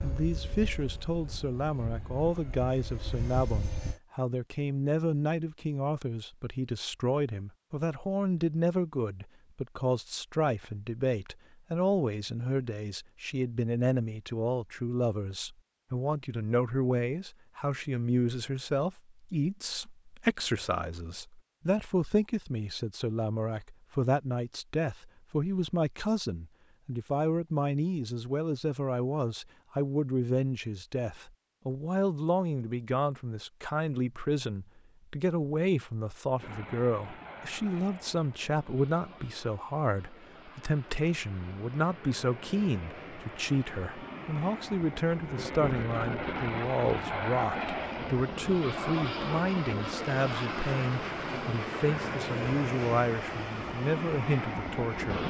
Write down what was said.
These fishers told Sir Lamorak all the guise of Sir Nabon, how there came never knight of King Arthur's but he destroyed him, for that horn did never good, but caused strife and debate, and always in her days she had been an enemy to all true lovers. I want you to note her ways, how she amuses herself, eats, exercises. That forthinketh me, said Sir Lamorak, for that knight's death, for he was my cousin, and if I were at mine ease as well as ever I was, I would revenge his death. A wild longing to be gone from this kindly prison, to get away from the thought of the girl. If she loved some chap it would not be so hard, the temptation would not be so keen to cheat her. When Hawksley returned to the starting line, the walls rocked. There were 2 or 3 blinding stabs of pain, and he faced this unusual Irishman with never a hint of the torture.